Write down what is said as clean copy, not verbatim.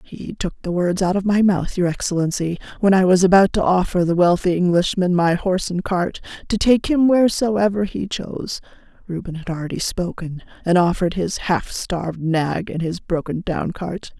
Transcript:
He took the words out of my mouth, Your Excellency, when I was about to offer the wealthy Englishman my horse and cart, to take him wheresoever he chose. Reuben had already spoken, and offered his half-starved nag and his broken-down cart.